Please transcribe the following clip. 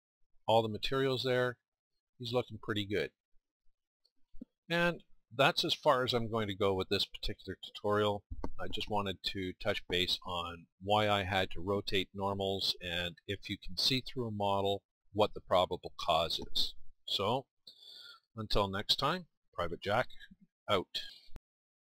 all the materials there. He's looking pretty good. And that's as far as I'm going to go with this particular tutorial. I just wanted to touch base on why I had to rotate normals, and if you can see through a model, what the probable cause is. So, until next time, Private Jack, out.